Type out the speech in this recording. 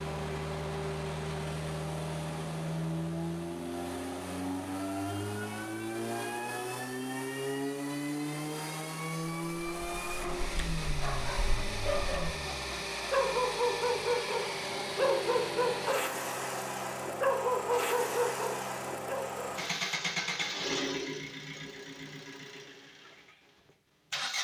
(no speech)